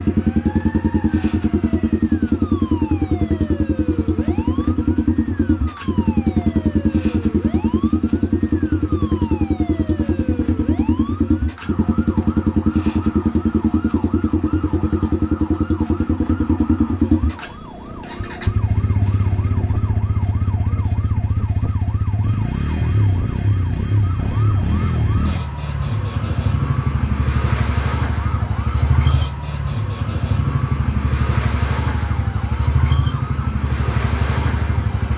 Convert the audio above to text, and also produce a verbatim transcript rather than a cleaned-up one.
(no speech)